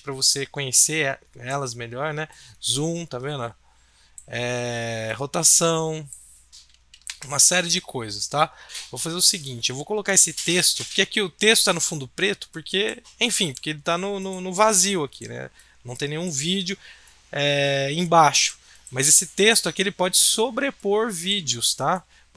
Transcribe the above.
para você conhecer elas melhor, né? Zoom, tá vendo? Rotação, uma série de coisas, tá? Vou fazer o seguinte, eu vou colocar esse texto, porque aqui o texto está no fundo preto, porque, enfim, porque ele está no vazio aqui, né? Não tem nenhum vídeo embaixo. Mas esse texto aqui ele pode sobrepor vídeos, tá?